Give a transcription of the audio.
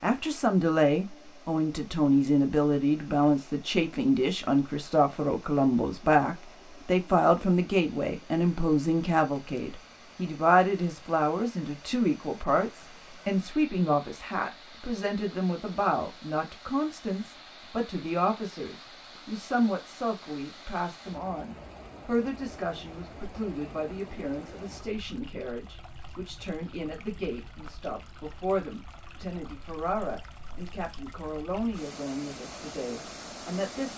After some delay, owing to Tony's inability to balance the chafing dish on Cristoforo Colombo's back, they filed from the gateway, an imposing cavalcade. He divided his flowers into 2 equal parts, and sweeping off his hat, presented them with a bow, not to Constance, but to the officers, who somewhat sulkily passed them on. Further discussion was precluded by the appearance of a station carriage, which turned in at the gate and stopped before them. Lieutenant di Ferara and Captain Coroloni are going with us today, and that this